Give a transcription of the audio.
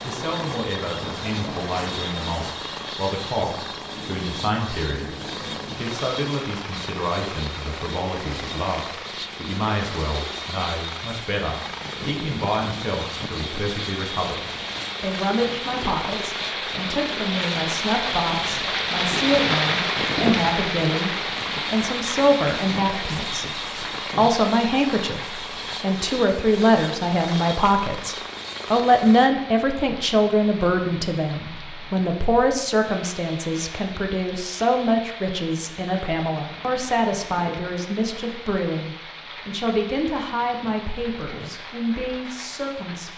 seldom or ever attend away during the night, while the cock, during the same period, gives so little of his consideration to the frivolities of love, that you may as well, nay, much better, keep him by himself till he perfectly recovers. They rummaged my pockets, and took from me my snuff box, my sealed ring, and half a guinea, and some silver and halfpence, also my handkerchief, and 2 or 3 letters I had in my pockets. Oh, let none ever think children a burden to them, when the poorest circumstances can produce so much riches in a Pamela. Or satisfied there is mischief brewing, and shall begin to hide my papers, and be circumspect.